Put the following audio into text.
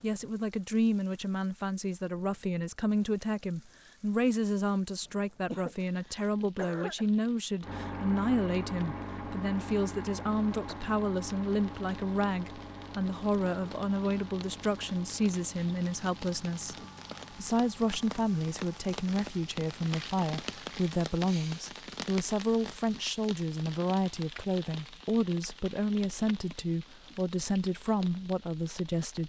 Yes, it was like a dream in which a man fancies that a ruffian is coming to attack him, and raises his arm to strike that ruffian a terrible blow which he knows should annihilate him, but then feels that his arm drops powerless and limp like a rag, and the horror of unavoidable destruction seizes him in his helplessness. Besides Russian families who had taken refuge here from the fire with their belongings, there were several French soldiers in a variety of clothing, orders but only assented to or dissented from what others suggested.